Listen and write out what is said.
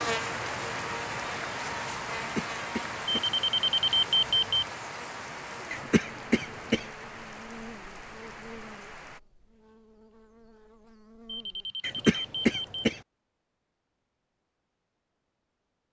(no speech)